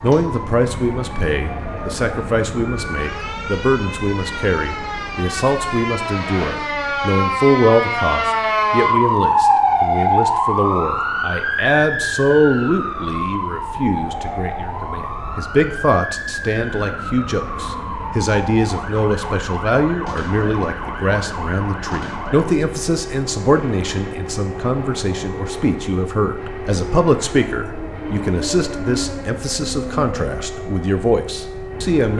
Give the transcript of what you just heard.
Knowing the price we must pay, the sacrifice we must make, the burdens we must carry, the assaults we must endure, knowing full well the cost, yet we enlist, and we enlist for the war. I absolutely refuse to grant your demand. His big thoughts stand like huge oaks. His ideas of no special value are merely like the grass around the tree. Note the emphasis and subordination in some conversation or speech you have heard. As a public speaker, you can assist this emphasis of contrast with your voice. See a